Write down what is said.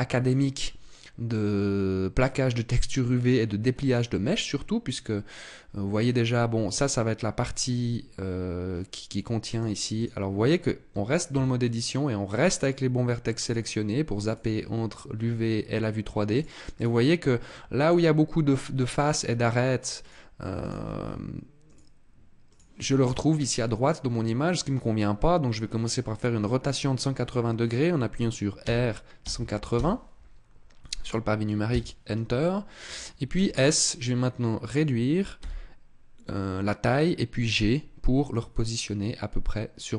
académique de plaquage de texture UV et de dépliage de mèches surtout, puisque vous voyez déjà, bon, ça va être la partie qui contient ici. Alors vous voyez qu'on reste dans le mode édition et on reste avec les bons vertex sélectionnés pour zapper entre l'UV et la vue 3D. Et vous voyez que là où il y a beaucoup de faces et d'arêtes, je le retrouve ici à droite dans mon image, ce qui ne me convient pas. Donc je vais commencer par faire une rotation de 180 degrés en appuyant sur R 180. Sur le pavé numérique, Enter. Et puis S, je vais maintenant réduire la taille, et puis G pour le repositionner à peu près sur